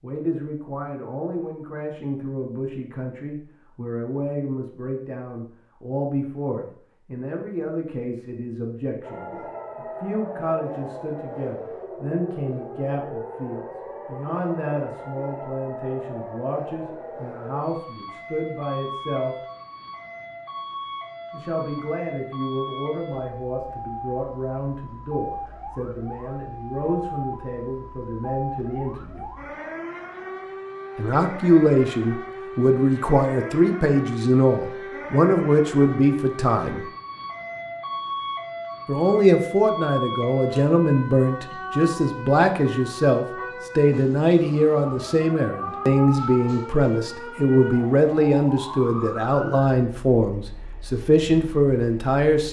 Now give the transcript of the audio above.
Wait is required only when crashing through a bushy country where a wagon must break down all before it. In every other case it is objectionable. A few cottages stood together. Then came a gap of fields. Beyond that a small plantation of larches and a house which stood by itself. I shall be glad if you will order my horse to be brought round to the door, said the man, and he rose from the table to put an end to the interview. Inoculation would require 3 pages in all, one of which would be for time. For only a fortnight ago, a gentleman burnt, just as black as yourself, stayed a night here on the same errand. Things being premised, it will be readily understood that outline forms sufficient for an entire